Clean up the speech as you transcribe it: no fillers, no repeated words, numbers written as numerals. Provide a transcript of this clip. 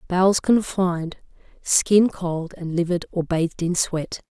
bowels confined, skin cold and livid or bathed in sweat.